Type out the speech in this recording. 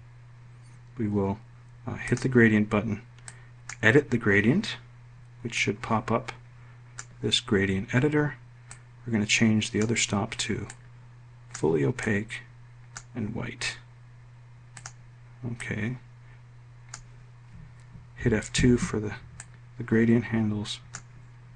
we will hit the gradient button, edit the gradient, which should pop up this gradient editor. We're going to change the other stop to fully opaque and white. Okay. Hit F2 for the gradient handles.